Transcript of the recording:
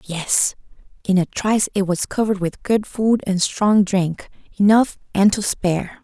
Yes. In a trice it was covered with good food and strong drink, enough and to spare.